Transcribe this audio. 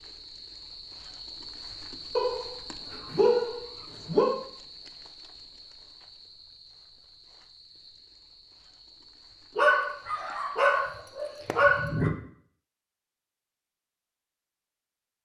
(no speech)